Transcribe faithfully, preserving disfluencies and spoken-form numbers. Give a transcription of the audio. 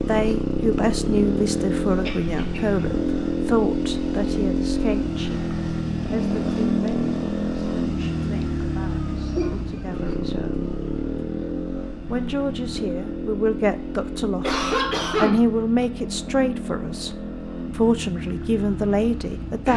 They, who best knew Mister Furugwiniak Poland, thought that he had escaped, as the Queen ready should make the balance altogether his own. When George is here, we will get Doctor Locke, and he will make it straight for us. Fortunately, given the lady, at that